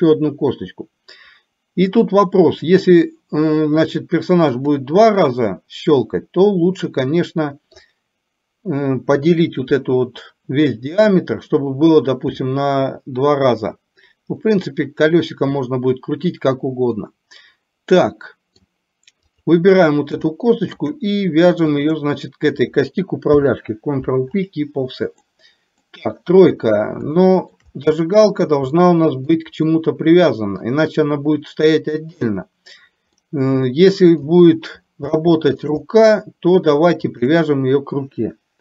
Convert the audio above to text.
зацеплю одну косточку. И тут вопрос, если, значит, персонаж будет 2 раза щелкать, то лучше, конечно, поделить вот это вот весь диаметр, чтобы было, допустим, на 2 раза. В принципе, колесико можно будет крутить как угодно. Так, выбираем вот эту косточку и вяжем ее, значит, к этой кости, к управляшке. Ctrl-P, Keep Offset. Так, 3. Но зажигалка должна у нас быть к чему-то привязана, иначе она будет стоять отдельно. Если будет работать рука, то давайте привяжем ее к руке.